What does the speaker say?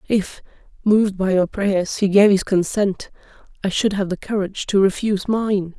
If, moved by your prayers, he gave his consent, I should have the courage to refuse mine.